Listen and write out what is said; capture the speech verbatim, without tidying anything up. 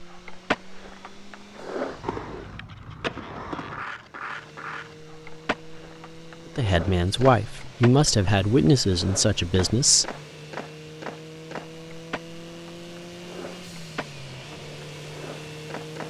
The headman's wife. You must have had witnesses in such a business.